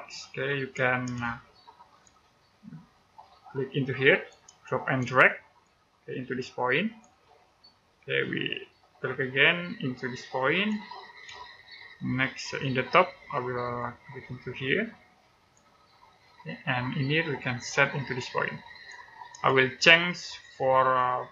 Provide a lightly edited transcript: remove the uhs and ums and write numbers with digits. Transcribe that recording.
Okay, you can click into here, drop and drag, okay, into this point. Okay, we click again into this point. Next, in the top, I will click into here. Okay, and in here we can set into this point. I will change for